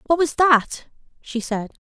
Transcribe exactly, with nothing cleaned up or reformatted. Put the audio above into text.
"What was that?" she said.